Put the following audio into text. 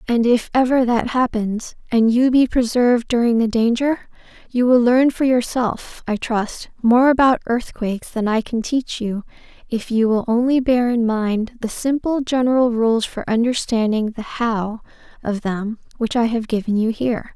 And if ever that happens, and you be preserved during the danger, you will learn for yourself, I trust, more about earthquakes than I can teach you, if you will only bear in mind the simple general rules for understanding the how of them, which I have given you here.